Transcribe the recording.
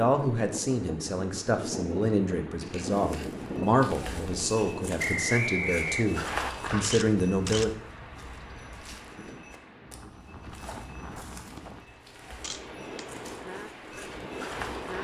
All who had seen him selling stuffs in linen draper's bazaar marveled how his soul could have consented thereto, considering the nobility.